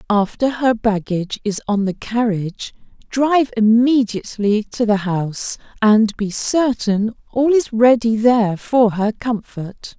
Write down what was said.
After her baggage is on the carriage, drive immediately to the house and be certain all is ready there for her comfort.